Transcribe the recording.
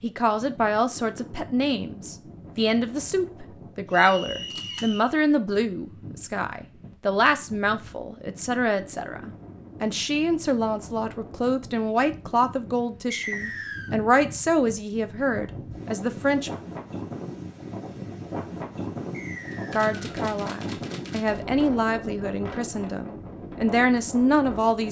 He calls it by all sorts of pet names: the end of the soup, the growler, the mother in the blue, the sky, the last mouthful, etc., etc. And she and Sir Launcelot were clothed in white cloth of gold tissue, and right so as ye have heard, as the French Garde de Carlisle. I have any livelihood in Christendom, and there is none of all these